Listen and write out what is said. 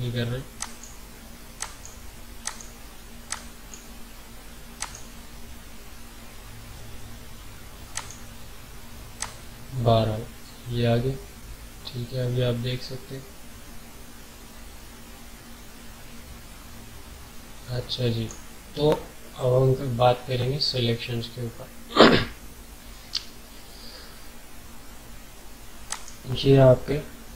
ये कर रहे हैं। ये आगे ठीक है, अभी आप देख सकते हैं। अच्छा जी, तो अब हम बात करेंगे सिलेक्शंस के ऊपर। ये आपके